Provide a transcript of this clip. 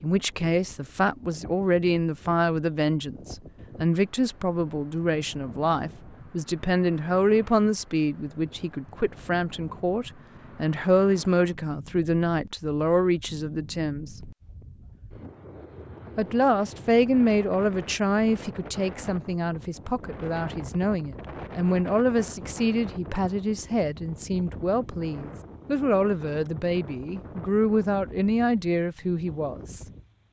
in which case the fat was already in the fire with a vengeance, and Victor's probable duration of life was dependent wholly upon the speed with which he could quit Frampton Court and hurl his motor car through the night to the lower reaches of the Thames. At last Fagin made Oliver try if he could take something out of his pocket without his knowing it, and when Oliver succeeded he patted his head and seemed well pleased. Little Oliver, the baby, grew without any idea of who he was.